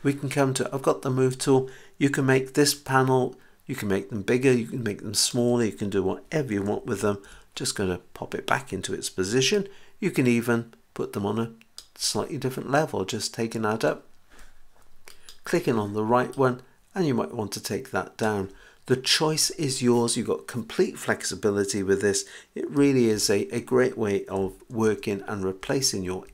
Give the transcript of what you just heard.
we can come to, I've got the move tool. You can make this panel, you can make them bigger, you can make them smaller, you can do whatever you want with them. Just going to pop it back into its position. You can even put them on a slightly different level, just taking that up, clicking on the right one, and you might want to take that down. The choice is yours. You've got complete flexibility with this. It really is a great way of working and replacing your